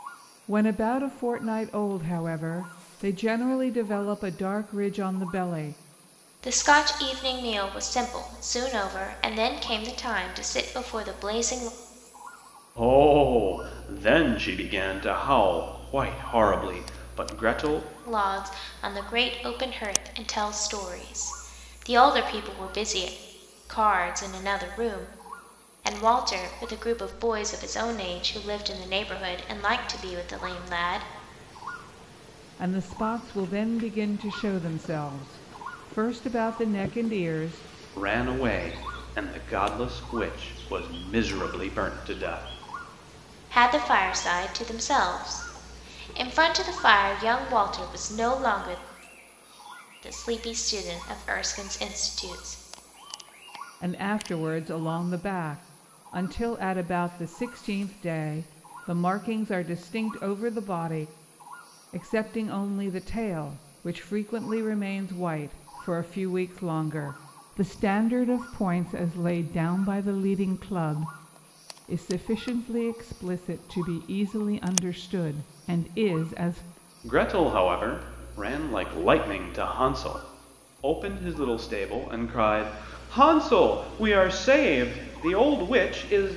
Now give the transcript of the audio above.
When about a fortnight old, however, they generally develop a dark ridge on the belly. The Scotch evening meal was simple, soon over, and then came the time to sit before the blazing... Oh, then she began to howl quite horribly, but Gretel logs on the great open hearth and tell stories. The older people were busy at cards in another room, and Walter, with a group of boys of his own age who lived in the neighborhood and liked to be with the lame lad. And the spots will then begin to show themselves. First about the neck and ears, ran away, and the godless witch was miserably burnt to death. Had the fireside to themselves. In front of the fire, young Walter was no longer the sleepy student of Erskine's Institutes. And afterwards along the back, until at about the 16th day, the markings are distinct over the body, excepting only the tail, which frequently remains white for a few weeks longer. The standard of points as laid down by the leading club is sufficiently explicit to be easily understood, and is as... Gretel, however, ran like lightning to Hansel, opened his little stable, and cried, "Hansel, we are saved! The old witch is